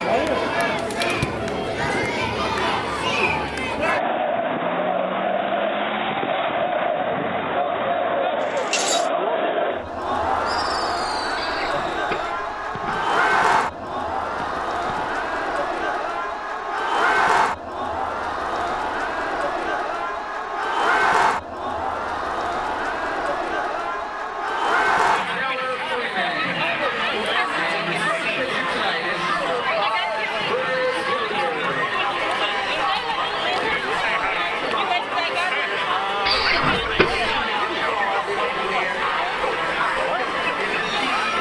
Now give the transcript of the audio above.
(no speech)